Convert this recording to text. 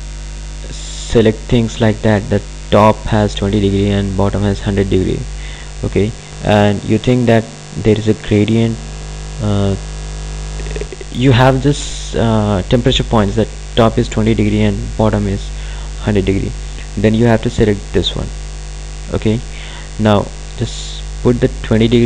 select things like that, the top has 20 degree and bottom has 100 degree. Okay, and you think that there is a gradient, you have this temperature points that top is 20 degree and bottom is 100 degree, then you have to select this one. Okay, now just put the 20 degree